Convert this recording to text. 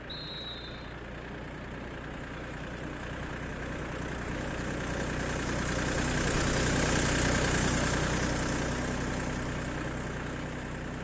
(no speech)